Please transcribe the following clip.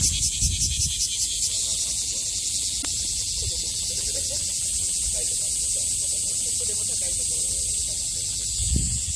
(no speech)